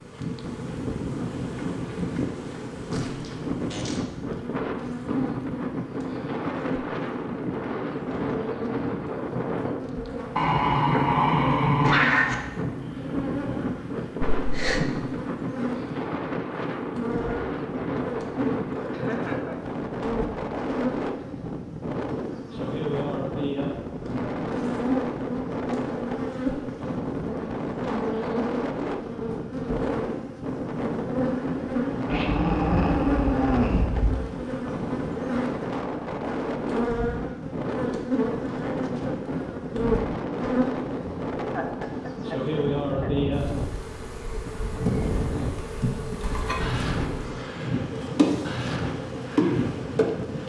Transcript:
(no speech)